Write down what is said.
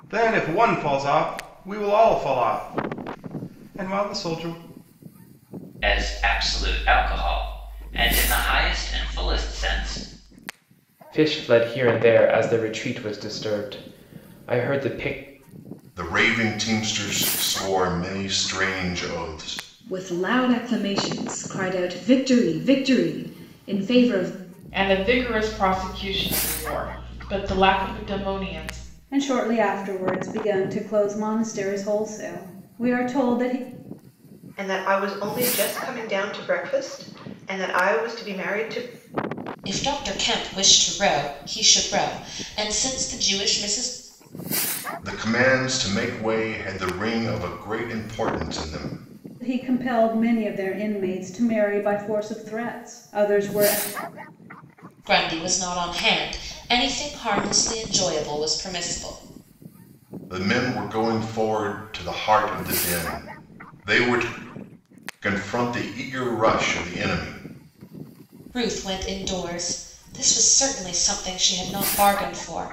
Then if one falls off, we will all fall off. And while the soldier... as absolute alcohol, and in the highest and fullest sense. Fish fled here and there as their retreat was disturbed. I heard the raving teamsters swore many strange oaths. With loud acclamations cried out, "Victory, victory!" in favor of... and a vigorous prosecution of the war, but the Lacedaemonians. And shortly afterwards began to close monasteries wholesale. We are told that and that I was only just coming down to breakfast, and that I was to be married to... If Dr. Kemp wished to row, he should row, and since the Jewish Mrs. The commands to make way had the ring of a great importance in them. He compelled many of their inmates to marry by force of threats. Others were... Grundy was not on hand. Anything harmlessly enjoyable was permissible. The men were going forward to the heart of the den. They were to confront the eager rush of the enemy. Ruth went indoors. This was certainly something she had not bargained for.